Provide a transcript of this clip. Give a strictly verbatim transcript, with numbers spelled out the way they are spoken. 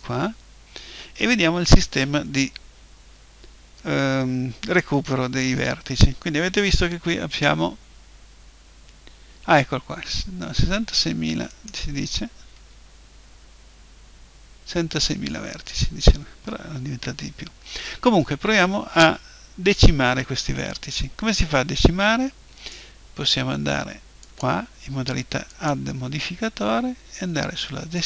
qua e vediamo il sistema di ehm, recupero dei vertici. Quindi avete visto che qui abbiamo, ah eccolo qua, no, sessantaseimila si dice, sessantaseimila vertici, diciamo, però erano diventati di più. Comunque proviamo a decimare questi vertici. Come si fa a decimare? Possiamo andare qua in modalità add modificatore e andare sulla